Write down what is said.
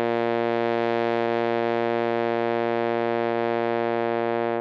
(no speech)